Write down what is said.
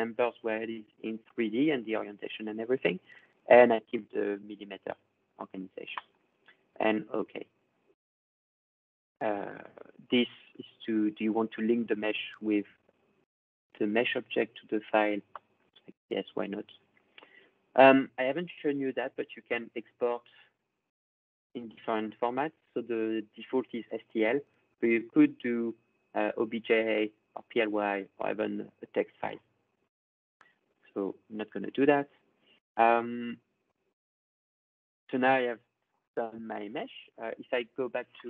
numbers where it is in 3D and the orientation and everything. And I keep the millimeter organization. And OK. This is do you want to link the mesh with the mesh object to the file? Yes, why not? I haven't shown you that, but you can export in different formats. So the default is STL, but you could do OBJ or PLY or even a text file. So I'm not going to do that. So now I have done my mesh. If I go back to